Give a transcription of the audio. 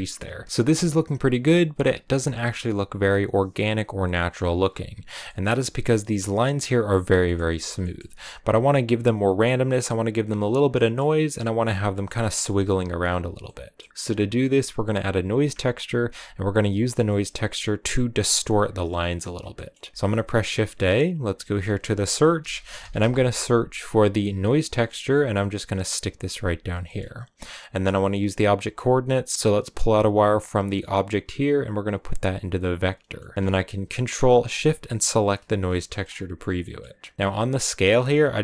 there. So this is looking pretty good, but it doesn't actually look very organic or natural looking. And that is because these lines here are very, very smooth. But I want to give them more randomness. I want to give them a little bit of noise, and I want to have them kind of swiggling around a little bit. So to do this, we're going to add a noise texture, and we're going to use the noise texture to distort the lines a little bit. So I'm going to press Shift A. Let's go here to the search, and I'm going to search for the noise texture, and I'm just going to stick this right down here. And then I want to use the object coordinates. So let's pull out a wire from the object here, and we're going to put that into the vector. And then I can Control Shift and select the noise texture to preview it. Now on the scale here, I